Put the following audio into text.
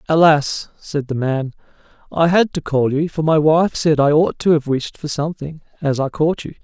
"Alas," said the man, "I had to call you, for my wife said I ought to have wished for something, as I caught you."